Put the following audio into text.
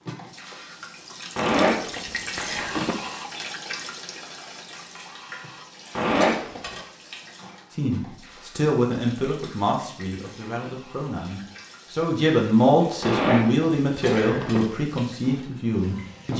10. Still with an imperfect mastery of the relative pronoun. So Gibbon moulds his unwieldy material to a preconceived view.